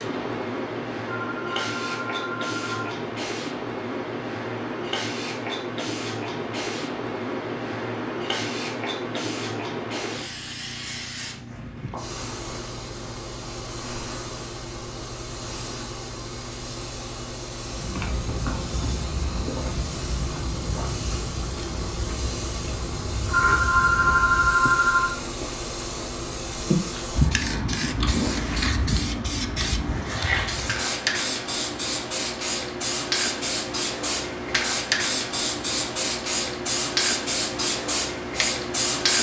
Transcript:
(no speech)